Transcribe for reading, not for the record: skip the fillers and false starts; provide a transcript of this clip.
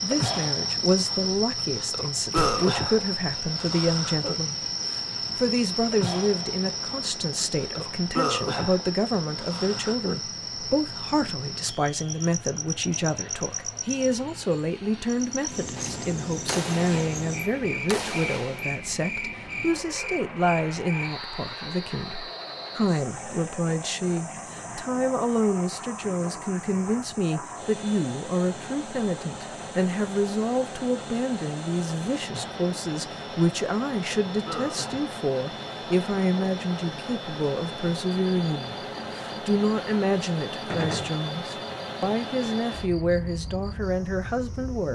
This marriage was the luckiest incident which could have happened to the young gentleman, for these brothers lived in a constant state of contention about the government of their children, both heartily despising the method which each other took. He is also lately turned Methodist, in hopes of marrying a very rich widow of that sect, whose estate lies in that part of the kingdom. "Time," replied she, "time alone, Mr. Jones, can convince me that you are a true penitent, and have resolved to abandon these vicious courses which I should detest you for, if I imagined you capable of persevering in them." "Do not imagine it," cries Jones. "By his nephew where his daughter and her husband were,